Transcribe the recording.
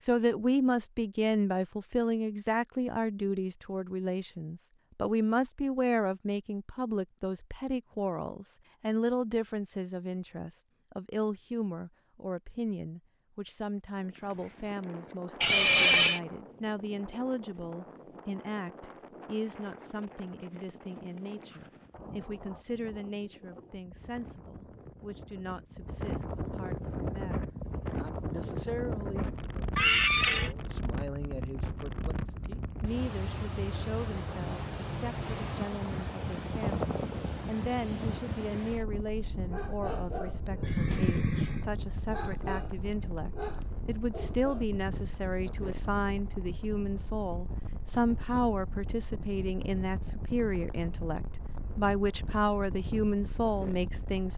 so that we must begin by fulfilling exactly our duties toward relations, but we must beware of making public those petty quarrels and little differences of interest, of ill humor or opinion, which sometimes trouble families most closely united. Now the intelligible in act is not something existing in nature, if we consider the nature of things sensible, which do not subsist apart from matter. Not necessarily, observed Phil, smiling at his perplexity. Neither should they show themselves except to the gentlemen of their family, and then he should be a near relation or of respectable age. Such a separate active intellect, it would still be necessary to assign to the human soul some power participating in that superior intellect, by which power the human soul makes things